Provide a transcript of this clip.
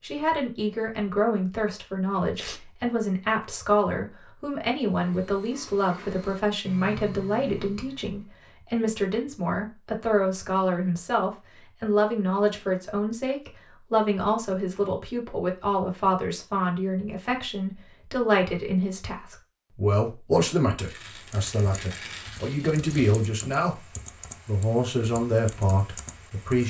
She had an eager and growing thirst for knowledge, and was an apt scholar, whom any one with the least love for the profession might have delighted in teaching; and Mr. Dinsmore, a thorough scholar himself, and loving knowledge for its own sake, loving also his little pupil with all a father's fond, yearning affection, delighted in his task. "Well, what's the matter?" asked the latter. "Are you going to be ill just now?" "The horses on their part appreciate